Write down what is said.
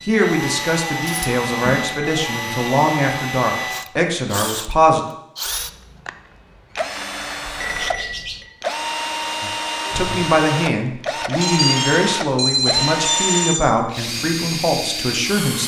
Here we discuss the details of our expedition until long after dark. Exodar was positive. Took me by the hand, leading me very slowly with much feeling about and frequent halts to assure himself